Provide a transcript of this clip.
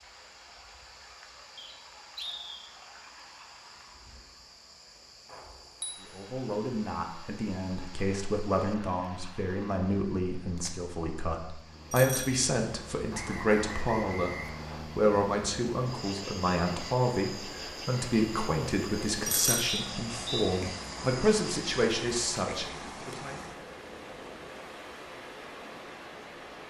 The oval loaded knot at the end, cased with leathern thongs, very minutely and skillfully cut. I am to be sent for into the great parlour, where are my 2 uncles and my Aunt Harvey, and to be acquainted with this concession in form. My present situation is such